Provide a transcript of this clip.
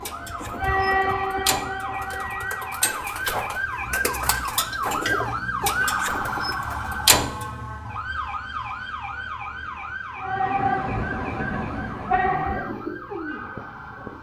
(no speech)